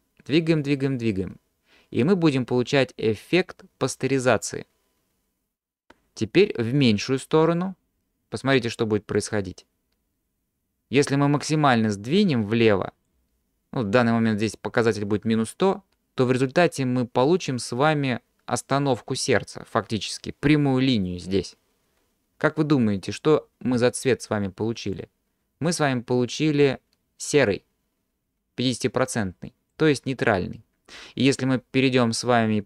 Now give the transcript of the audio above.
Двигаем, двигаем, двигаем. И мы будем получать эффект пастеризации. Теперь в меньшую сторону. Посмотрите, что будет происходить. Если мы максимально сдвинем влево, в данный момент здесь показатель будет минус 100, то в результате мы получим с вами остановку сердца, фактически, прямую линию здесь. Как вы думаете, что мы за цвет с вами получили? Мы с вами получили серый, 50%, то есть нейтральный. И если мы перейдем с вами